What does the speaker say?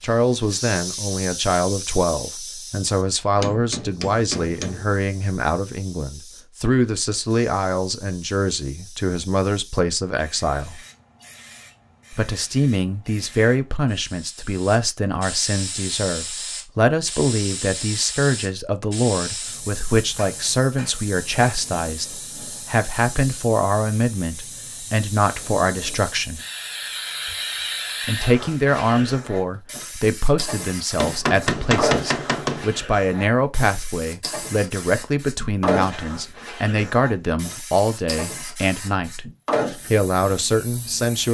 Charles was then only a child of 12, and so his followers did wisely in hurrying him out of England, through the Scilly Isles and Jersey, to his mother's place of exile. But esteeming these very punishments to be less than our sins deserve, let us believe that these scourges of the Lord, with which like servants we are chastised, have happened for our amendment, and not for our destruction. And taking their arms of war, they posted themselves at the places, which by a narrow pathway led directly between the mountains, and they guarded them all day and night. He allowed a certain sensuous